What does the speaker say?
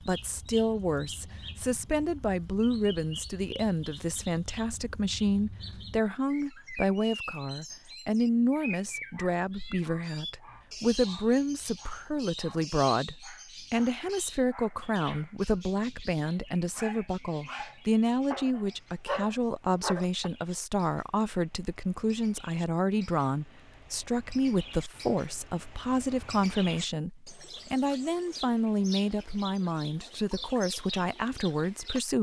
But still worse, suspended by blue ribbons to the end of this fantastic machine, there hung, by way of car, an enormous drab beaver hat, with a brim superlatively broad, and a hemispherical crown with a black band and a silver buckle, the analogy which a casual observation of a star offered to the conclusions I had already drawn struck me with the force of positive confirmation, and I then finally made up my mind to the course which I afterwards pursued.